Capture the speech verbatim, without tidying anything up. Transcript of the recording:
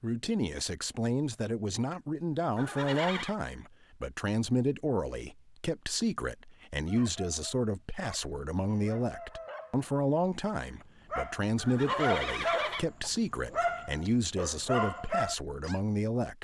Rutinius explains that it was not written down for a long time, but transmitted orally, kept secret, and used as a sort of password among the elect. For a long time, but transmitted orally, kept secret, and used as a sort of password among the elect.